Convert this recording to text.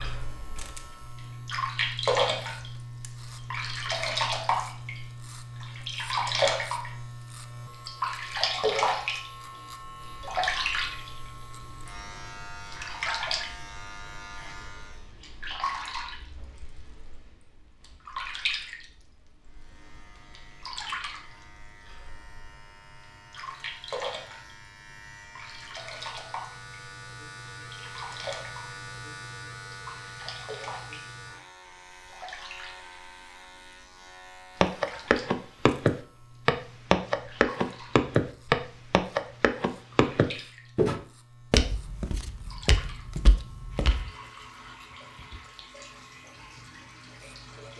(no speech)